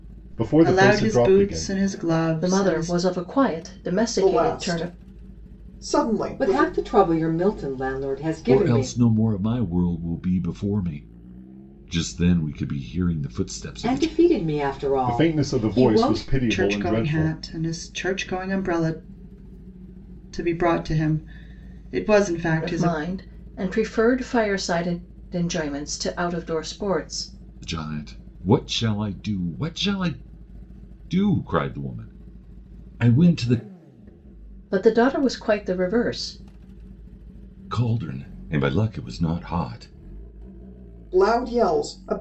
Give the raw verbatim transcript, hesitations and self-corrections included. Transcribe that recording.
Before the allowed his boots again. and his gloves. The mother his... was of a quiet, domesticated turn of... Suddenly. But half the trouble your Milton landlord has given me. Or else me. no more of my world will be before me. Just then we could be hearing the footsteps of and defeated me after all. The faintness of the voice was pitiable church-going and dreadful. hat and his church-going umbrella to be brought to him. It was, in fact, his mind, and preferred fireside enjoyments to out-of-door sports. The giant. What shall I do? What shall I do? Cried the woman. I went to the... But the daughter was quite the reverse. Cauldron, and by luck it was not hot. Loud yells.